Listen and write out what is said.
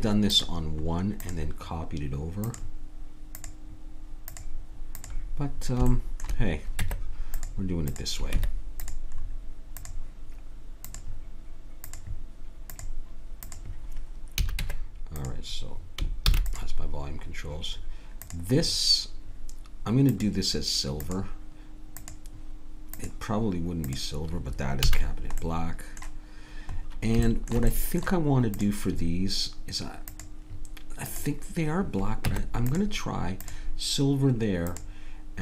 done this on one and then copied it over. But hey, we're doing it this way. Alright, so that's my volume controls. This, I'm going to do this as silver. It probably wouldn't be silver, but that is cabinet black. And what I think I want to do for these is I think they are black, but I'm going to try silver there.